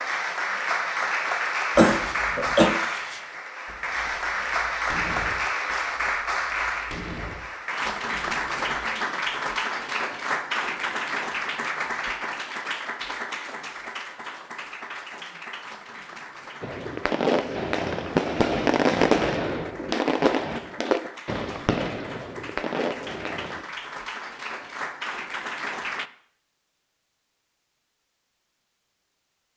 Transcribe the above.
(no speech)